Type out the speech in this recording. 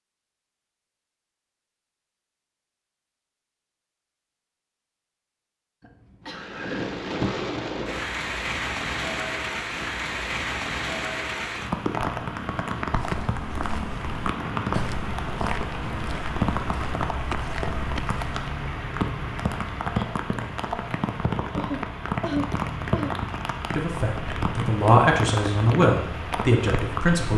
Effect that the law exercises on the will, the objective principle